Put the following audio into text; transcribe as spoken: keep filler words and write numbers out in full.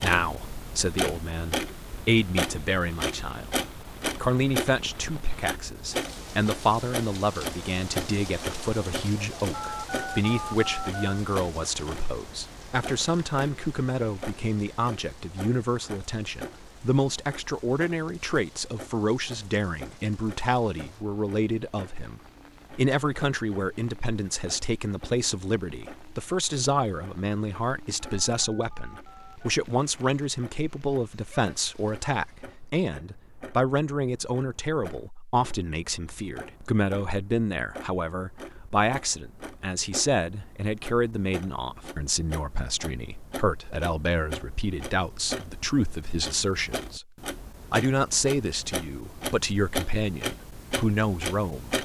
"Now," said the old man, "aid me to bury my child." Carlini fetched two pickaxes, and the father and the lover began to dig at the foot of a huge oak, beneath which the young girl was to repose. After some time, Cucumetto became the object of universal attention. The most extraordinary traits of ferocious daring and brutality were related of him. In every country where independence has taken the place of liberty, the first desire of a manly heart is to possess a weapon, which at once renders him capable of defense or attack, and, by rendering its owner terrible, often makes him feared. Cucumetto had been there, however, by accident, as he said, and had carried the maiden off. And Signor Pastrini, hurt at Albert's repeated doubts of the truth of his assertions. "I do not say this to you, but to your companion, who knows Rome.